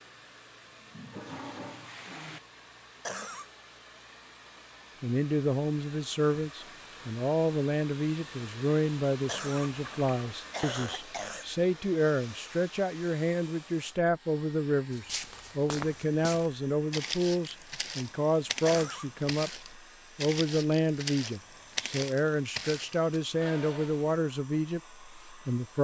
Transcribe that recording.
and into the homes of his servants, and all the land of Egypt was ruined by the swarms of flies. Say to Aaron, stretch out your hand with your staff over the rivers, over the canals, and over the pools, and cause frogs to come up over the land of Egypt. So Aaron stretched out his hand over the waters of Egypt, and the